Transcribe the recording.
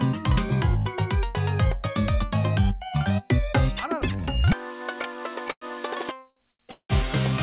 (no speech)